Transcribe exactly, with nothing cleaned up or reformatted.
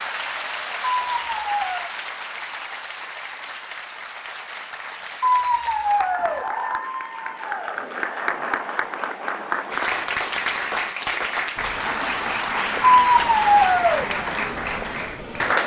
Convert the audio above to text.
(no speech)